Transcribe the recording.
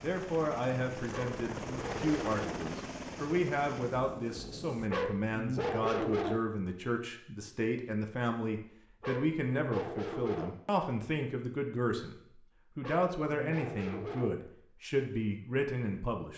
Therefore I have presented few articles. For we have without this so many commands of God to observe in the church, the state, and the family, that we can never fulfill them. I often think of the good Gerson, who doubts whether anything good should be written and published.